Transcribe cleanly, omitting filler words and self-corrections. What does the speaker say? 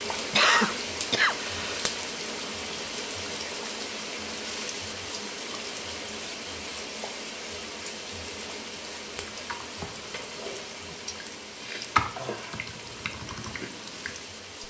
(no speech)